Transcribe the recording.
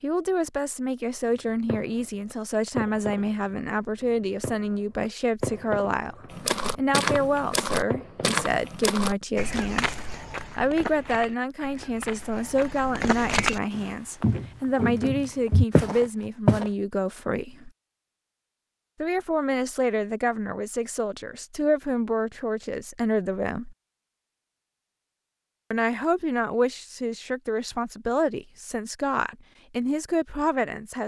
He will do his best to make your sojourn here easy until such time as I may have an opportunity of sending you by ship to Carlisle. And now farewell, sir, he said, giving Marcia his hand. I regret that an unkind chance has thrown so gallant a knight into my hands, and that my duty to the king forbids me from letting you go free. 3 or 4 minutes later, the governor, with 6 soldiers, 2 of whom bore torches, entered the room. And I hope you do not wish to shirk the responsibility, since God, in his good providence, has